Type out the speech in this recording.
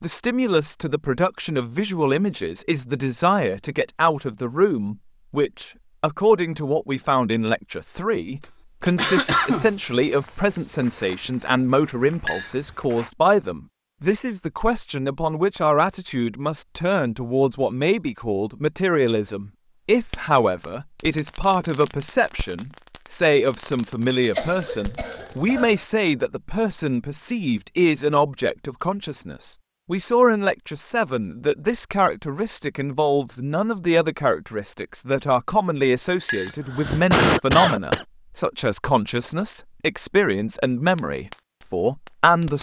The stimulus to the production of visual images is the desire to get out of the room, which, according to what we found in Lecture 3, consists essentially of present sensations and motor impulses caused by them. This is the question upon which our attitude must turn towards what may be called materialism. If, however, it is part of a perception, say of some familiar person, we may say that the person perceived is an object of consciousness. We saw in Lecture 7 that this characteristic involves none of the other characteristics that are commonly associated with mental phenomena, such as consciousness, experience, and memory, and the